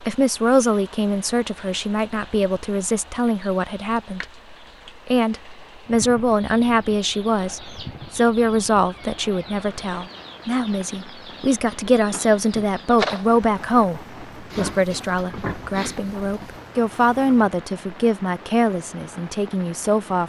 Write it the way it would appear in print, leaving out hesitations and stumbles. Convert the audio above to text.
If Miss Rosalie came in search of her, she might not be able to resist telling her what had happened. And, miserable and unhappy as she was, Sylvia resolved that she would never tell. "Now, Missy, we's got to get ourselves into that boat and row back home," whispered Estralla, grasping the rope. "Your father and mother to forgive my carelessness in taking you so far